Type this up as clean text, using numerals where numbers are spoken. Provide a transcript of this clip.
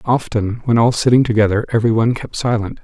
Often, when all sitting together, everyone kept silent.